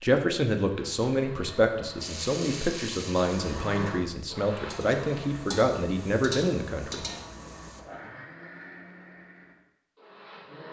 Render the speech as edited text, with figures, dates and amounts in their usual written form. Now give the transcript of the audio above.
Jefferson had looked at so many prospectuses and so many pictures of mines and pine trees and smelters that I think he'd forgotten that he'd never been in the country.